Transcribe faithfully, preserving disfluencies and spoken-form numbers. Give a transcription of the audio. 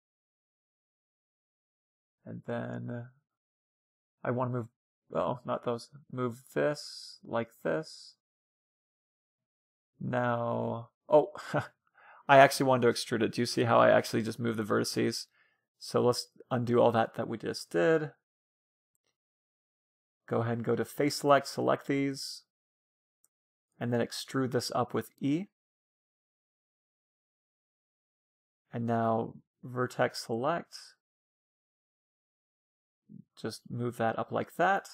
And then I want to move, oh, not those, move this like this. Now, oh, I actually wanted to extrude it. Do you see how I actually just moved the vertices? So let's undo all that that we just did. Go ahead and go to face select, select these, and then extrude this up with E. And now vertex select. Just move that up like that.